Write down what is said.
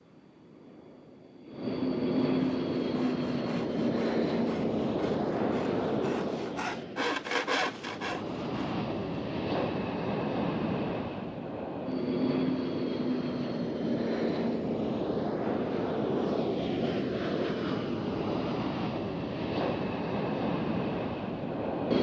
(no speech)